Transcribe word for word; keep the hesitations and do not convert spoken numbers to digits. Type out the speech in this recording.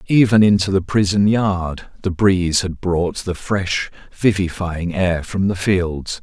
Even into the prison yard, the breeze had brought the fresh, vivifying air from the fields.